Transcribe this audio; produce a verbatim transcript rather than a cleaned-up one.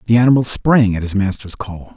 The animal sprang at his master's call.